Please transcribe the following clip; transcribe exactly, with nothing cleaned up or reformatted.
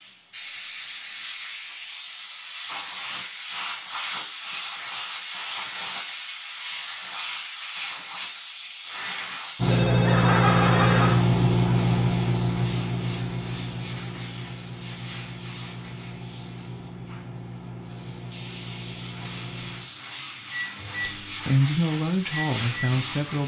And in a large hall I found several